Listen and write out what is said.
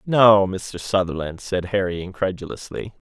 "No, Mr. Sutherland," said Harry incredulously.